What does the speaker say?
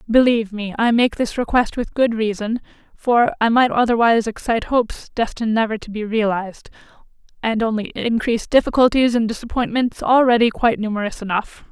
Believe me, I make this request with good reason, for I might otherwise excite hopes destined never to be realized, and only increase difficulties and disappointments already quite numerous enough.